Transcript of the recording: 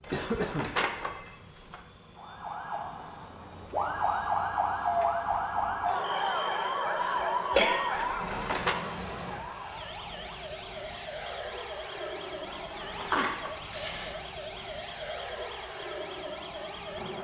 (no speech)